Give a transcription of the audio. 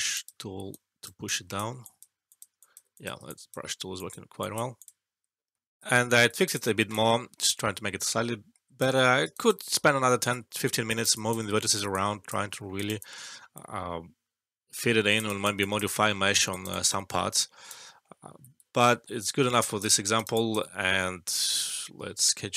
brush tool to push it down. Yeah, that brush tool is working quite well. And I fixed it a bit more, just trying to make it slightly better. I could spend another 10-15 minutes moving the vertices around, trying to really fit it in, or maybe modify mesh on some parts. But it's good enough for this example, and let's sketch